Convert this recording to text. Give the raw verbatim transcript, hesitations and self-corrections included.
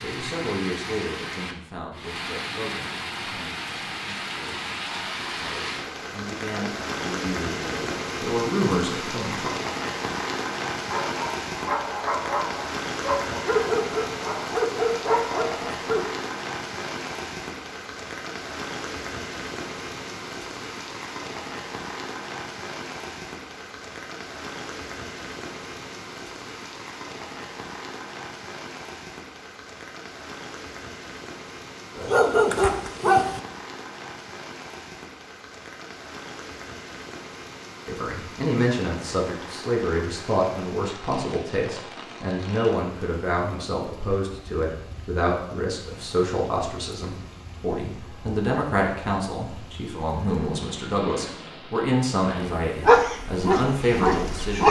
Several years later, the dream found with the program and began to review. There were rumors that came from it. Any mention of the subject of slavery was thought in the worst possible taste, and no one could avow himself opposed to it without risk of social ostracism. forty. And the Democratic Council, chief among whom was Mister Douglas, were in some anxiety, as an unfavorable decision